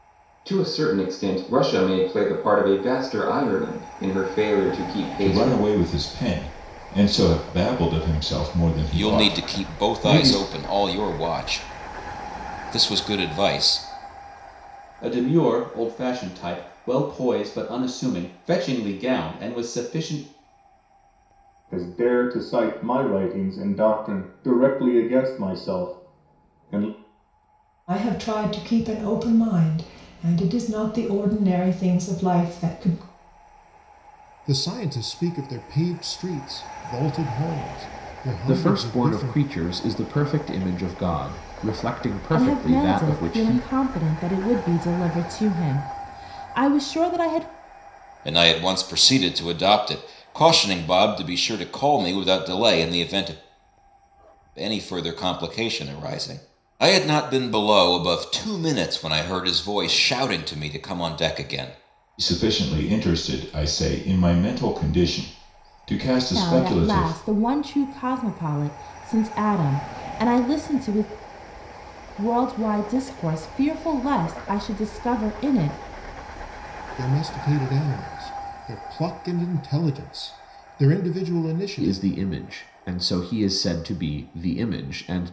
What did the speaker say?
To a certain extent, Russia may play the part of a vaster Ireland in her failure to keep pace. To run away with his pen, and so have babbled of himself more than he You'll ought. Need to keep both eyes open all your watch. This was good advice. A demure, old-fashioned type, well-poised but unassuming, fetchingly gowned, and with sufficient has dared to cite my writings and doctrine directly against myself, and I have tried to keep an open mind, and it is not the ordinary things of life that could. The scientists speak of their paved streets, vaulted halls. The firstborn of creatures is the perfect image of God, reflecting perfectly that of which feeling confident that it would be delivered to him. I was sure that I had... And I at once proceeded to adopt it, cautioning Bob to be sure to call me without delay in the event of any further complication arising. I had not been below above 2 minutes when I heard his voice shouting to me to come on deck again. Sufficiently interested, I say, in my mental condition, to cast a speculative... At last, the one true cosmopolite since Adam, and I listened to his worldwide discourse, fearful lest I should discover in it domesticated animals, their pluck and intelligence, their individual initiative. He is the image, and so he is said to be the image, and